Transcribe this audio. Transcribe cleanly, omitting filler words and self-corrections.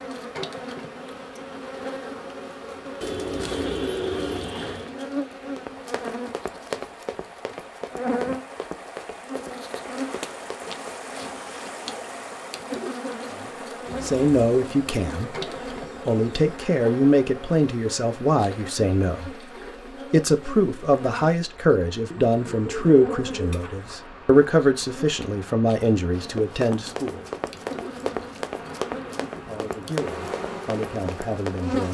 Say no if you can. Only take care you make it plain to yourself why you say no. It's a proof of the highest courage if done from true Christian motives. I recovered sufficiently from my injuries to attend school. I was a hero on account of having been born